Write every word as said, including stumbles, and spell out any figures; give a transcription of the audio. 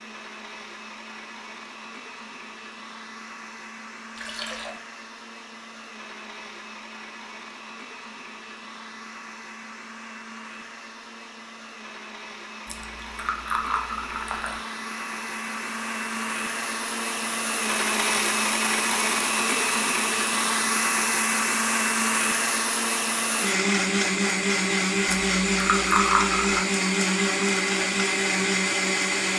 (no speech)